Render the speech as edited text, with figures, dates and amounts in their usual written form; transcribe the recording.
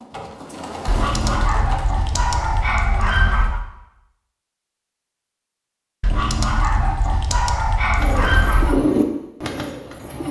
(no speech)